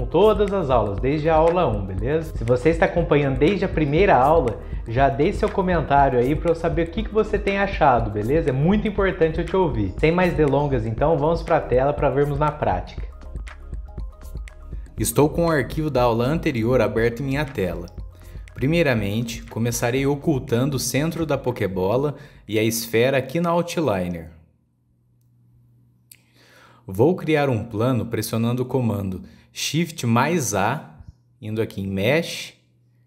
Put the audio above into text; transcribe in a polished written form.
todas as aulas, desde a aula 1, beleza? Se você está acompanhando desde a primeira aula, já deixe seu comentário aí para eu saber o que você tem achado, beleza? É muito importante eu te ouvir. Sem mais delongas, então, vamos para a tela para vermos na prática. Estou com o arquivo da aula anterior aberto em minha tela. Primeiramente, começarei ocultando o centro da Pokébola e a esfera aqui na Outliner. Vou criar um plano pressionando o comando Shift mais A, indo aqui em Mesh,